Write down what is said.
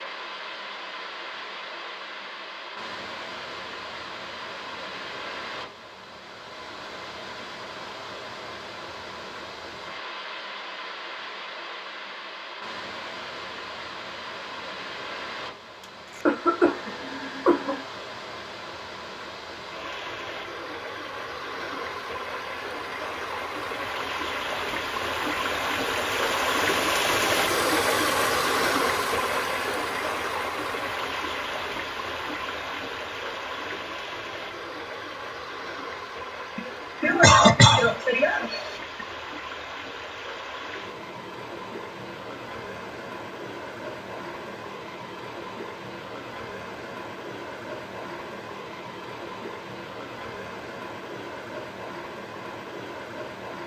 (no speech)